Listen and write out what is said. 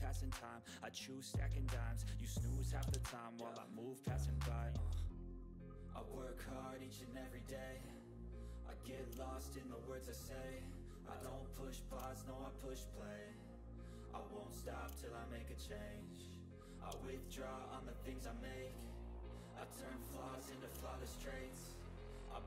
passing time. I choose stacking dimes. You snooze half the time while I move passing by. I work hard each and every day. I get lost in the words I say. I don't push pause, no I push play. I won't stop till I make a change. I withdraw on the things I make. I turn flaws into flawless traits. I